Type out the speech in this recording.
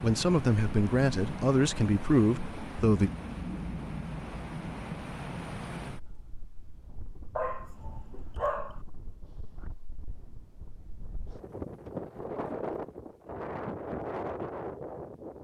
When some of them have been granted, others can be proved, though the